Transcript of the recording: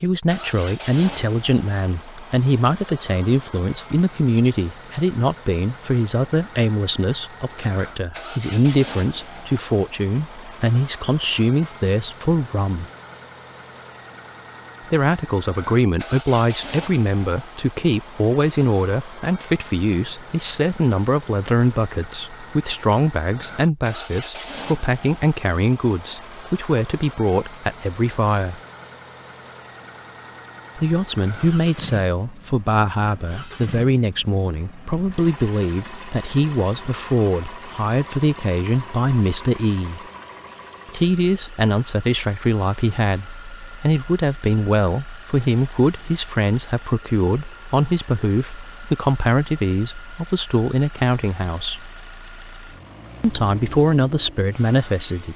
He was naturally an intelligent man, and he might have attained influence in the community had it not been for his utter aimlessness of character, his indifference to fortune, and his consuming thirst for rum. Their articles of agreement obliged every member to keep always in order and fit for use a certain number of leathern buckets, with strong bags and baskets for packing and carrying goods, which were to be brought at every fire. The yachtsman who made sail for Bar Harbour the very next morning probably believed that he was a fraud hired for the occasion by Mr. E. Tedious and unsatisfactory life he had, and it would have been well for him could his friends have procured on his behoof the comparative ease of a stool in a counting-house. Some time before another spirit manifested